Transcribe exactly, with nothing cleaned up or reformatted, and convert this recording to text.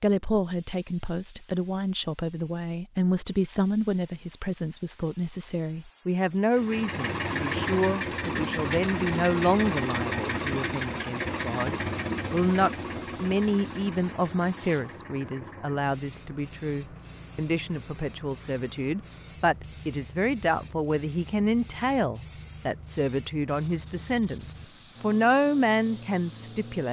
Galipaud had taken post at a wine shop over the way, and was to be summoned whenever his presence was thought necessary. We have no reason to be sure that we shall then be no longer liable to offend against God. Will not many even of my fairest readers allow this to be true? Condition of perpetual servitude, but it is very doubtful whether he can entail that servitude on his descendants. For no man can stipulate